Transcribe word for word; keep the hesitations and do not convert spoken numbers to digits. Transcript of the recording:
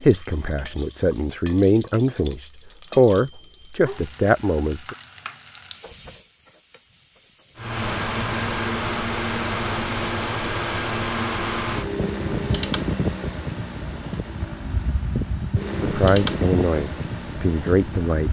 His compassionate sentence remained unfinished, for, just at that moment, surprise and annoyance, to his great delight,